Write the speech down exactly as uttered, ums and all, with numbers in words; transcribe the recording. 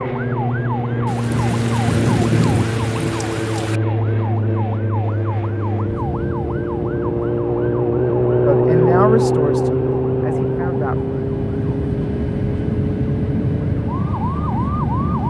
And now restores to him, as he found out from